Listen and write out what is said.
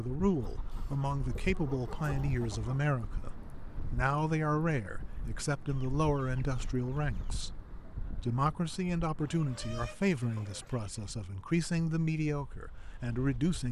the rule among the capable pioneers of America. Now they are rare, except in the lower industrial ranks. Democracy and opportunity are favoring this process of increasing the mediocre and reducing